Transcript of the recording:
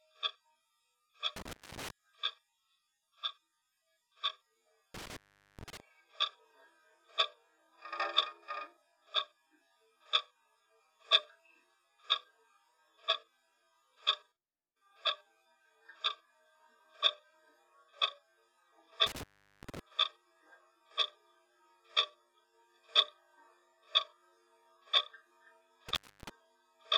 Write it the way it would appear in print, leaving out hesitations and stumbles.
(no speech)